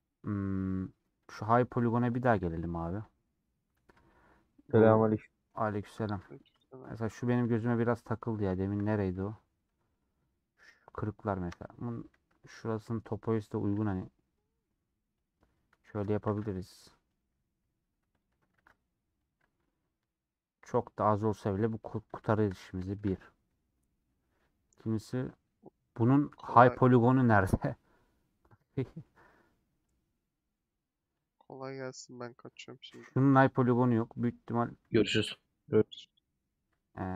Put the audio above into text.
Şu high polygon'a bir daha gelelim abi. Selamünaleyküm. Aleykümselam. Mesela şu benim gözüme biraz takıldı ya. Demin nereydi o? Şu kırıklar mesela. Bunun şurasının topolojisi de uygun hani. Şöyle yapabiliriz. Çok da az olsa bile bu kurtarır işimizi. Bir. İkincisi bunun high poligonu nerede? Kolay gelsin, ben kaçıyorum şimdi. Şunun high poligonu yok. Büyük ihtimal. Görüşürüz.